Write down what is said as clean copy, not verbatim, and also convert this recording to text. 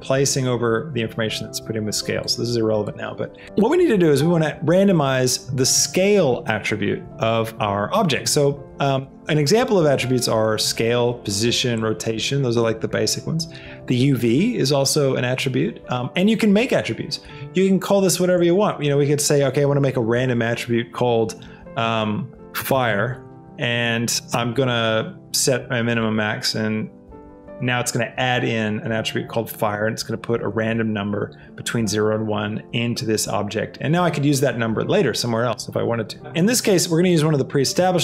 placing over the information that's put in with scale. So this is irrelevant now, but what we need to do is we want to randomize the scale attribute of our object. So an example of attributes are scale, position, rotation. Those are like the basic ones. The UV is also an attribute, and you can make attributes. You can call this whatever you want. You know, we could say, okay, I want to make a random attribute called fire, and I'm gonna set my minimum max, and now it's going to add in an attribute called fire, and it's going to put a random number between 0 and 1 into this object. And now I could use that number later somewhere else if I wanted to. In this case, we're going to use one of the pre-established